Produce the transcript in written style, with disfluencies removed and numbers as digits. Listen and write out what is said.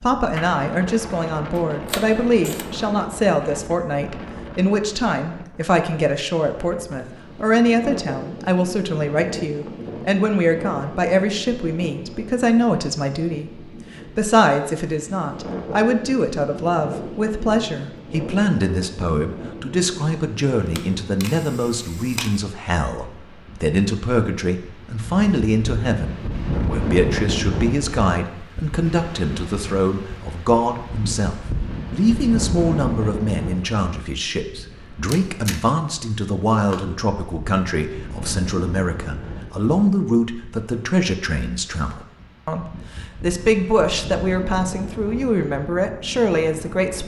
Papa and I are just going on board, but I believe shall not sail this fortnight, in which time, if I can get ashore at Portsmouth, or any other town, I will certainly write to you, and when we are gone, by every ship we meet, because I know it is my duty. Besides, if it is not, I would do it out of love, with pleasure. He planned in this poem to describe a journey into the nethermost regions of hell, then into purgatory, and finally into heaven, where Beatrice should be his guide and conduct him to the throne of God himself. Leaving a small number of men in charge of his ships, Drake advanced into the wild and tropical country of Central America, along the route that the treasure trains travel. This big bush that we were passing through, you remember it, surely, as the great